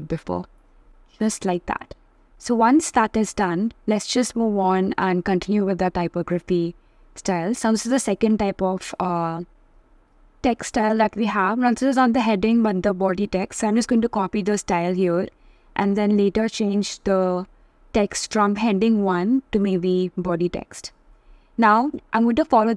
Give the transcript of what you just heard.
before. Just like that. So once that is done, let's just move on and continue with the typography style. So this is the second type of text style that we have. Now this is not the heading but the body text. So I'm just going to copy the style here and then later change the text from heading 1 to maybe body text. Now I'm going to follow